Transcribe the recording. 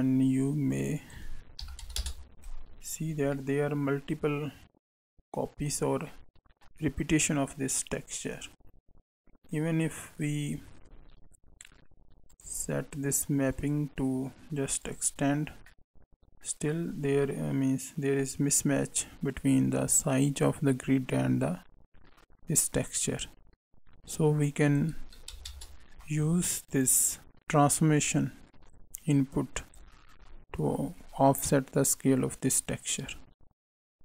and you may see that there are multiple copies or repetition of this texture. Even if we set this mapping to just extend, still there is mismatch between the size of the grid and this texture. So we can use this transformation input to offset the scale of this texture.